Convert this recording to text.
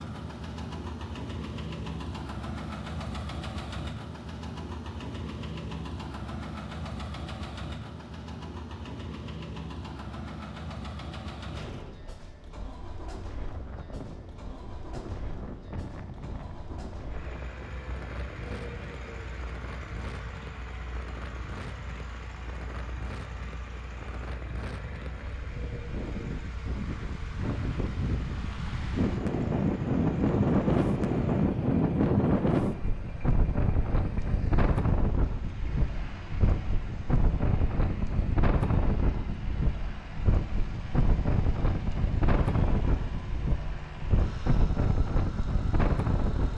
(no speech)